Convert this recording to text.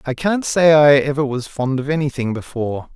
I can't say I ever was fond of anything before.